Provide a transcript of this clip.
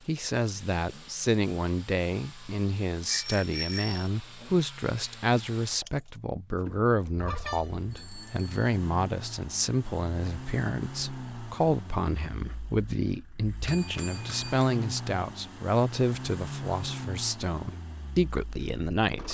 He says that, sitting one day in his study, a man who was dressed as a respectable burgher of North Holland, and very modest and simple in his appearance, called upon him with the intention of dispelling his doubts relative to the philosopher's stone, secretly in the night.